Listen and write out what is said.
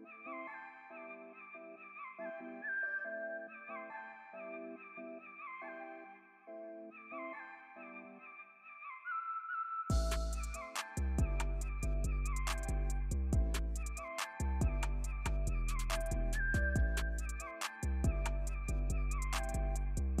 (no speech)